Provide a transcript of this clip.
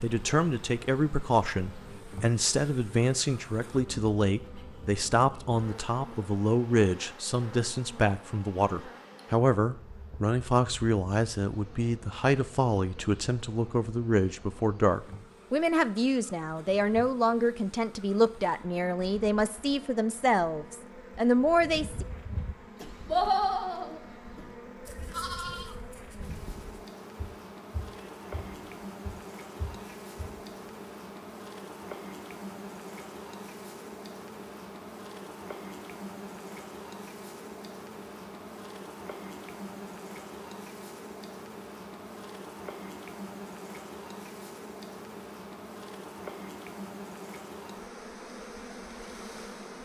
They determined to take every precaution, and instead of advancing directly to the lake, they stopped on the top of a low ridge some distance back from the water. However, Running Fox realized that it would be the height of folly to attempt to look over the ridge before dark. Women have views now. They are no longer content to be looked at merely. They must see for themselves. And the more they see... Whoa!